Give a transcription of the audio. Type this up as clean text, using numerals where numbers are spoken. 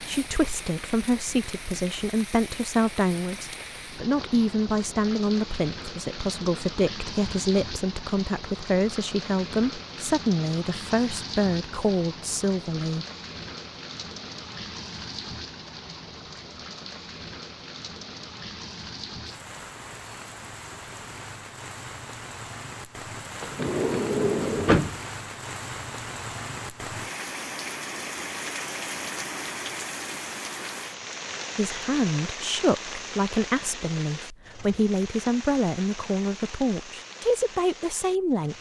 She twisted from her seated position and bent herself downwards, but not even by standing on the plinth was it possible for Dick to get his lips into contact with hers as she held them. Suddenly the first bird called silverly. His hand shook like an aspen leaf when he laid his umbrella in the corner of the porch. "'Tis about the same length